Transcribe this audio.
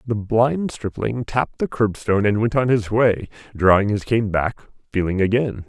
The blind stripling tapped the curbstone and went on his way, drawing his cane back, feeling again.